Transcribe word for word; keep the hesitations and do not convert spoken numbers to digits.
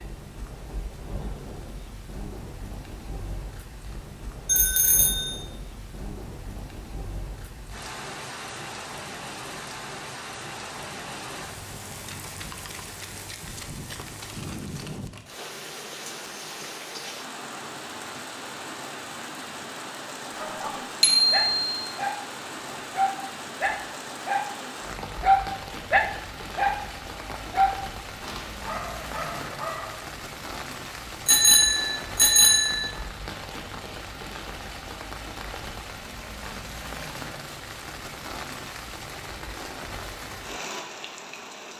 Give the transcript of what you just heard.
(no speech)